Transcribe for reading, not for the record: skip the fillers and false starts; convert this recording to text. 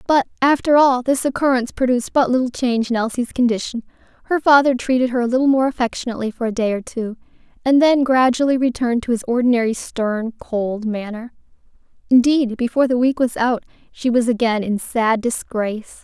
But, after all, this occurrence produced but little change in Elsie's condition. Her father treated her a little more affectionately for a day or two, and then gradually returned to his ordinary stern, cold manner. Indeed, before the week was out, she was again in sad disgrace.